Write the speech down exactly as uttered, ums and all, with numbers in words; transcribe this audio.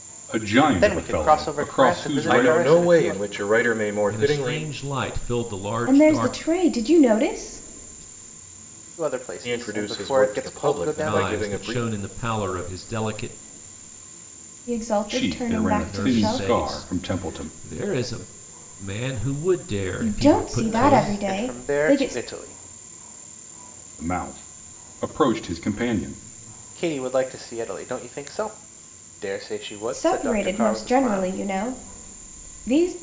A giant then we could cross over across whose I know no way in which a writer may more fittingly... And a strange light filled the large And there's dark... the tray, did you notice? Two other places. He introduces before it gets to the public by giving a brief... shown in the pallor of his delicate... The exalted turning back to the scar from Templeton. There is a man who would dare... You don't see that every day. And from there to Italy. The mouse approached his companion. Katie would like to see Italy, don't you think so? Dare say she was. Separated most generally, you know. These